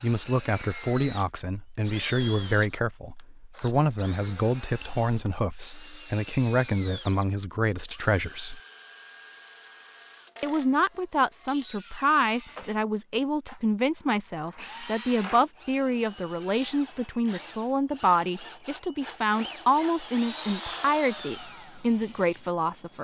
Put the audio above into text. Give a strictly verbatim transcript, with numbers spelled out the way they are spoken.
You must look after forty oxen, and be sure you are very careful, for one of them has gold-tipped horns and hoofs, and the king reckons it among his greatest treasures." It was not without some surprise that I was able to convince myself that the above theory of the relations between the soul and the body is to be found almost in its entirety in the great philosopher.